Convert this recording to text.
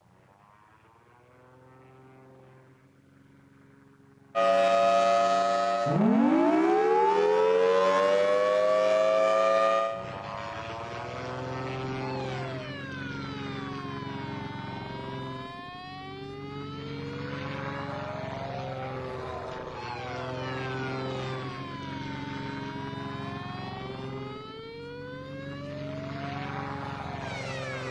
(no speech)